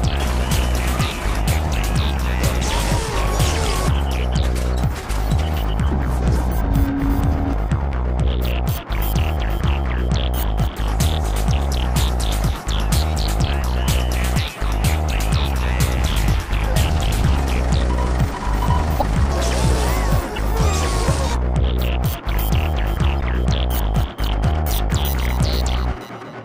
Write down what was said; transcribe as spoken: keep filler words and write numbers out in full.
(no speech)